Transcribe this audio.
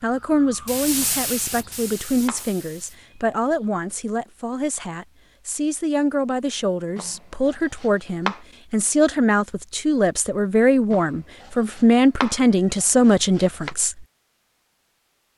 Alicorn was rolling his hat respectfully between his fingers, but all at once he let fall his hat, seized the young girl by the shoulders, pulled her toward him, and sealed her mouth with 2 lips that were very warm from a man pretending to so much indifference.